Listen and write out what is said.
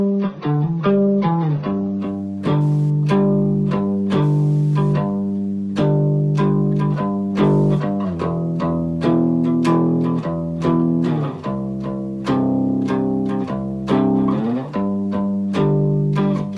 (no speech)